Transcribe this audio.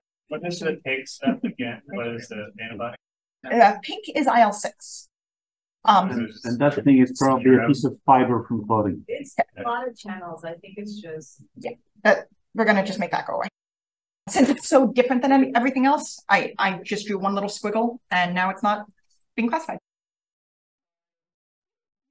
What is the pink stuff again? What is the antibody? Pink is IL-6. And that thing is probably a piece of fiber from clothing. It's a lot of channels. I think it's just... Yeah, we're going to just make that go away. Since it's so different than everything else, I just drew one little squiggle, and now it's not being classified.